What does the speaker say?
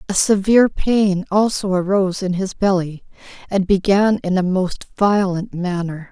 A severe pain also arose in his belly, and began in a most violent manner.